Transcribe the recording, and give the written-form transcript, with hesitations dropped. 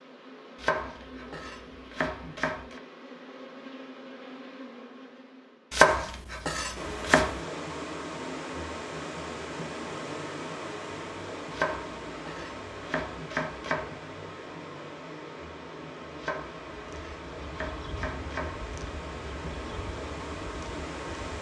(no speech)